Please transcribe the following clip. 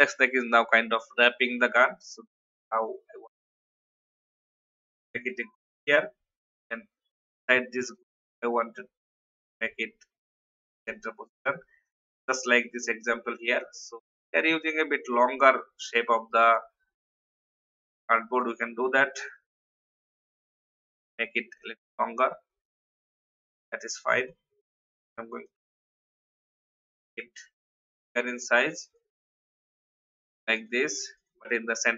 Next deck is now kind of wrapping the card. So now I want to make it here, and inside this I want to make it center position, just like this example here. So we are using a bit longer shape of the cardboard. We can do that, make it a little longer. That is fine. I'm going to make it bigger in size like this, but in the center